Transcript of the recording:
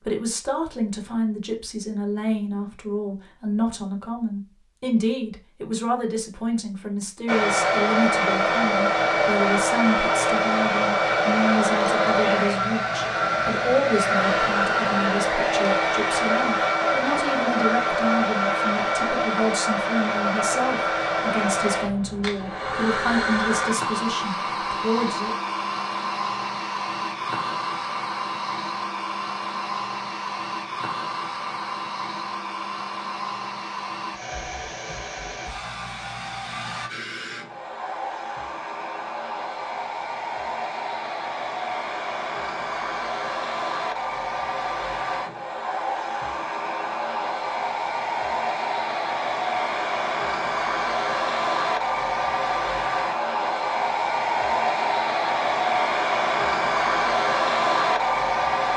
but it was startling to find the gypsies in a lane after all, and not on a common. Indeed, it was rather disappointing for a mysterious, illimitable common, where there were sandpits to hide in, noise out of everybody's reach, had always made part of Mary's picture of gypsy life, but not even a direct argument from that typical Dodgson female herself against his going to war could have heightened his disposition towards it.